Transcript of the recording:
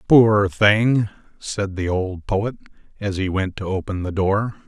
"Poor thing," said the old poet, as he went to open the door.